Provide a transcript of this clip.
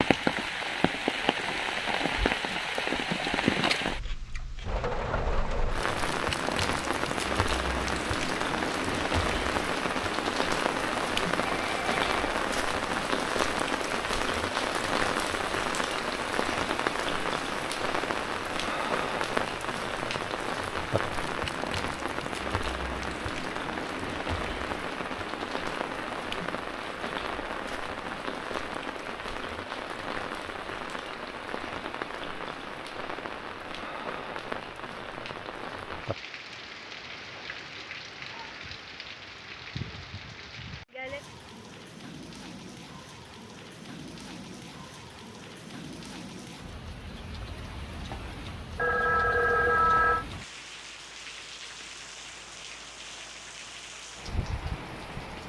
(no speech)